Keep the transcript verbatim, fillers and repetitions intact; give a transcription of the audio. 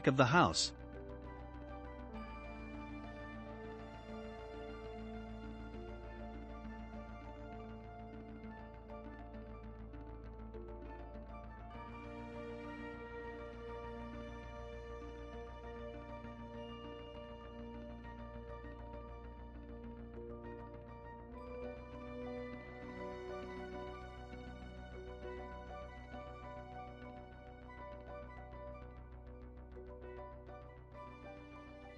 of the house.